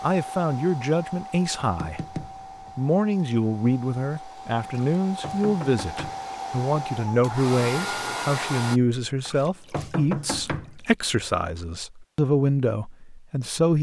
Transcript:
I have found your judgment ace high. Mornings you will read with her, afternoons you will visit. I want you to note her ways, how she amuses herself, eats, exercises of a window, and so